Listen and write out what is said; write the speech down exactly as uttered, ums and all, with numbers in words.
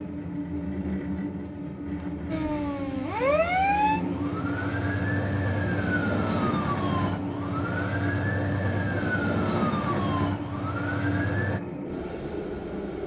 (no speech)